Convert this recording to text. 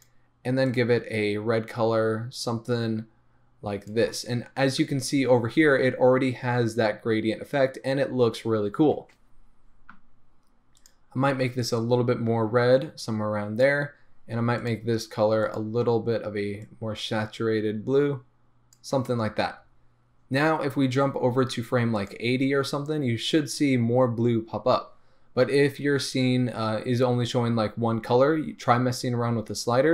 and then give it a red color, something like this. And as you can see over here, it already has that gradient effect and it looks really cool. I might make this a little bit more red, somewhere around there, and I might make this color a little bit of a more saturated blue, something like that. Now if we jump over to frame like 80 or something, you should see more blue pop up. But if your scene is only showing like one color, you try messing around with the sliders.